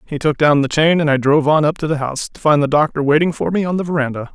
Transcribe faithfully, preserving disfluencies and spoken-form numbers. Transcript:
He took down the chain, and I drove on up to the house to find the doctor waiting for me on the veranda.